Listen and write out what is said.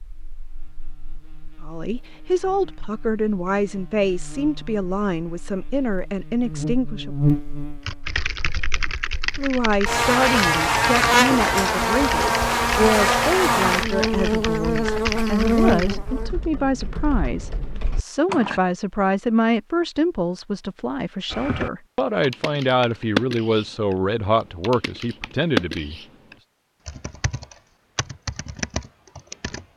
Ollie, his old puckered and wizened face seemed to be aligned with some inner and inextinguishable blue eyes starting to step in at with a wrinkle, whereas old laughter as it was, it took me by surprise. So much by surprise that my first impulse was to fly for shelter. Thought I'd find out if he really was so red-hot to work as he pretended to be.